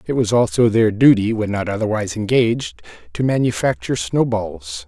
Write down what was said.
It was also their duty, when not otherwise engaged, to manufacture snowballs.